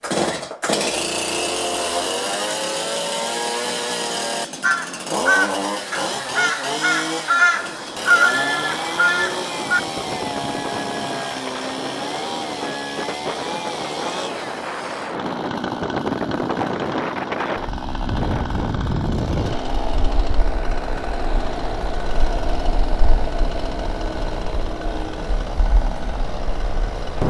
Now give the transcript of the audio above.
(no speech)